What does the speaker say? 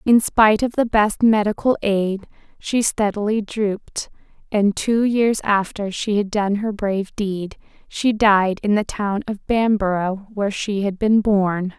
In spite of the best medical aid, she steadily drooped, and 2 years after she had done her brave deed, she died in the town of Bamborough, where she had been born.